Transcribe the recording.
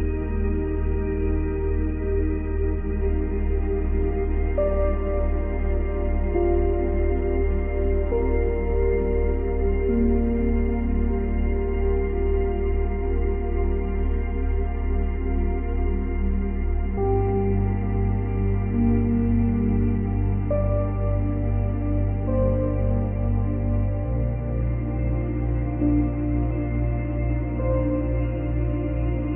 (no speech)